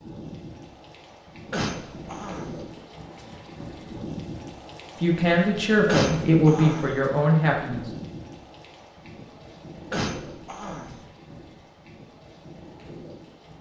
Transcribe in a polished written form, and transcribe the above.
If you can be cheerful, it will be for your own happiness.